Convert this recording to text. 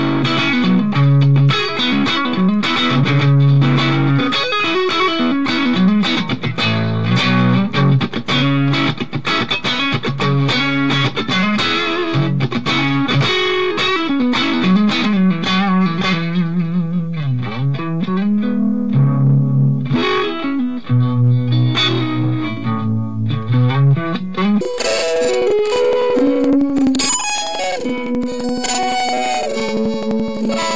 (no speech)